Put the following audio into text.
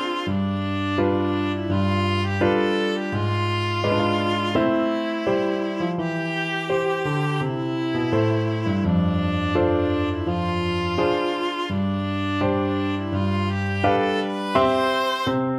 (no speech)